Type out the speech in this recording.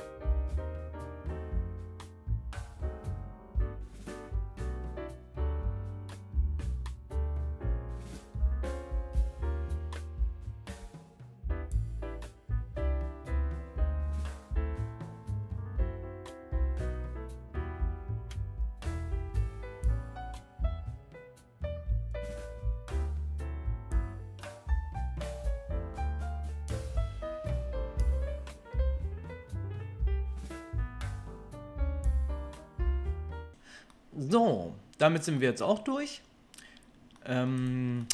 So, damit sind wir jetzt auch durch.